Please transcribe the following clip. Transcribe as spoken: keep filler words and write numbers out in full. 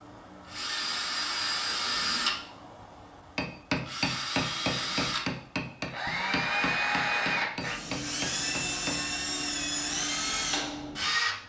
(no speech)